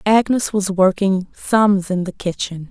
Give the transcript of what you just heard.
Agnes was working thumbs in the kitchen.